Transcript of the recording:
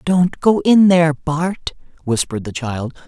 "Don't go in there, Bart," whispered the child.